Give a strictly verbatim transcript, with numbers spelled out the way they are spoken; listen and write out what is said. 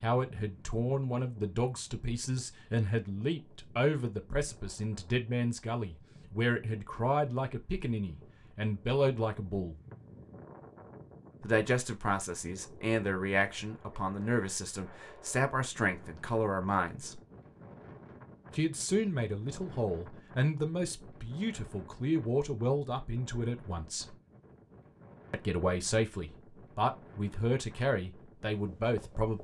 how it had torn one of the dogs to pieces and had leaped over the precipice into Dead Man's Gully, where it had cried like a pickaninny and bellowed like a bull. The digestive processes and their reaction upon the nervous system sap our strength and color our minds. She had soon made a little hole, and the most beautiful clear water welled up into it at once. They'd get away safely, but with her to carry, they would both probably